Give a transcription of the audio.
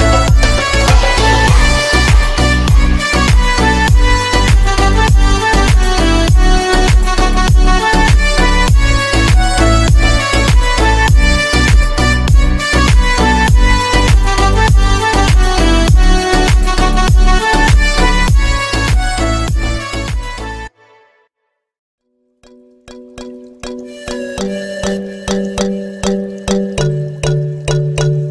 (no speech)